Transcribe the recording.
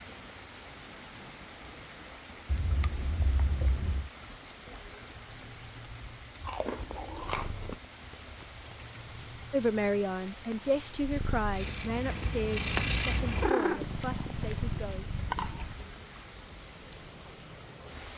Over Marianne, and deaf to her cries, ran upstairs to the second story as fast as they could go.